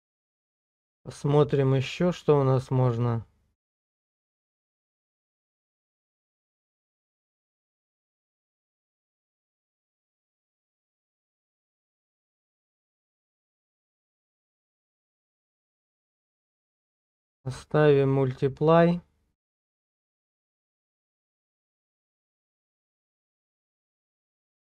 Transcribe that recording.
Посмотрим еще, что у нас можно. Оставим multiply.